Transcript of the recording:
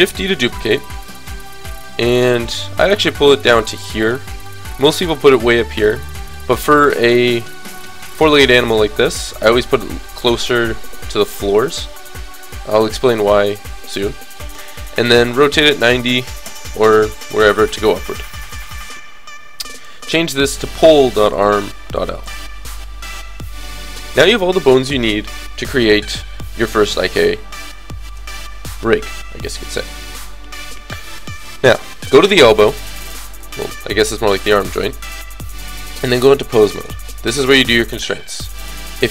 Shift-D to duplicate, and I'd actually pull it down to here. Most people put it way up here, but for a four-legged animal like this, I always put it closer to the floors. I'll explain why soon. And then rotate it 90 or wherever to go upward. Change this to pull.arm.l. Now you have all the bones you need to create your first IK rig, I guess you could say. Now, go to the elbow, well, I guess it's more like the arm joint, and then go into pose mode. This is where you do your constraints.